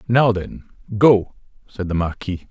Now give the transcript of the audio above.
"Now then, go," said the Marquis.